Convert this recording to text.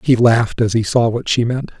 He laughed as he saw what she meant.